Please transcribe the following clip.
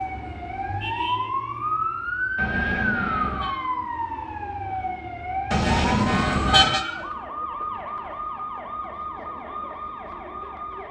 (no speech)